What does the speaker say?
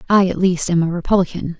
I at least am a Republican.